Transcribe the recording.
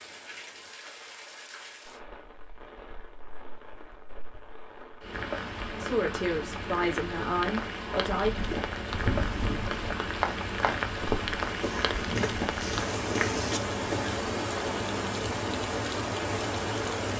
I saw a tear of surprise in her eye, but I...